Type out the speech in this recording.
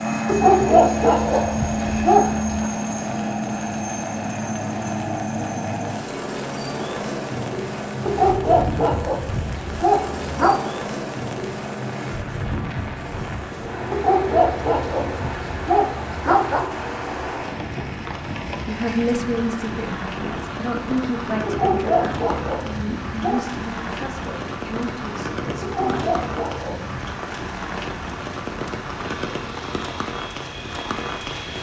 You have less ways to get happiness. I don't think you'd like to be that happy. You used to be trustworthy. You moved to a city. So why?